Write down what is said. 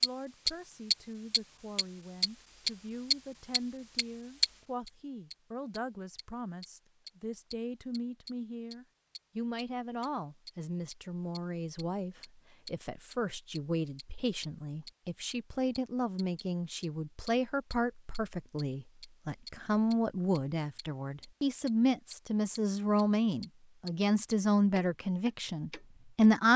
"Lord Percy to the quarry went, To view the tender deer," Quoth he; "Earl Douglas promised This day to meet me here." You might have it all, as Mr. Moray's wife, If at first you waited patiently. If she played at love making, She would play her part perfectly, Let come what would afterward. He submits to Mrs. Romaine, Against his own better conviction, And the